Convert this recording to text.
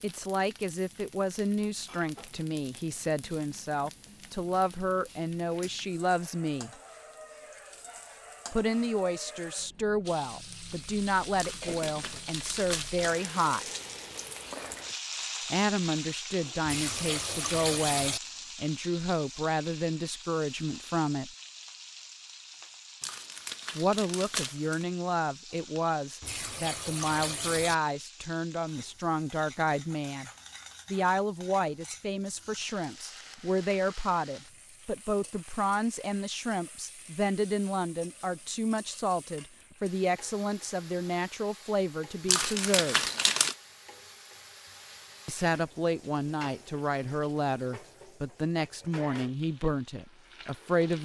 "It's like as if it was a new strength to me," he said to himself, "to love her and know as she loves me." Put in the oysters, stir well, but do not let it boil, and serve very hot. Adam understood Dinah's haste to go away and drew hope rather than discouragement from it. What a look of yearning love it was that the mild gray eyes turned on the strong dark-eyed man. The Isle of Wight is famous for shrimps, where they are potted, but both the prawns and the shrimps vended in London are too much salted for the excellence of their natural flavor to be preserved. He sat up late one night to write her a letter, but the next morning he burnt it, afraid of